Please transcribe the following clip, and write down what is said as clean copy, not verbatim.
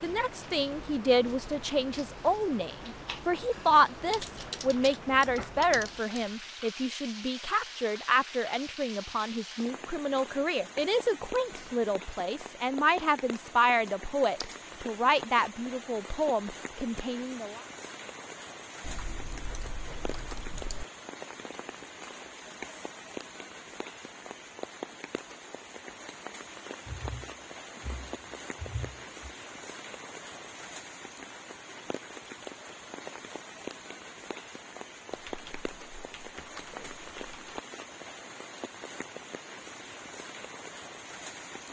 The next thing he did was to change his own name, for he thought this would make matters better for him if he should be captured after entering upon his new criminal career. It is a quaint little place and might have inspired the poet to write that beautiful poem containing the